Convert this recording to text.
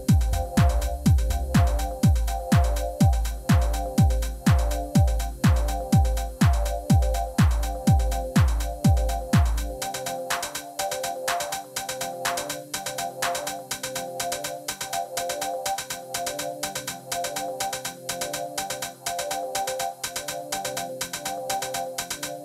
(no speech)